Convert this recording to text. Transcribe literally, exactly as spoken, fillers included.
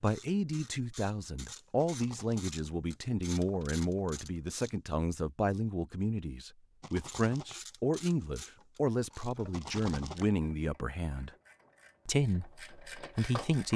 By A D two thousand, all these languages will be tending more and more to be the second tongues of bilingual communities, with French or English, or less probably German, winning the upper hand. Tin, and he thinks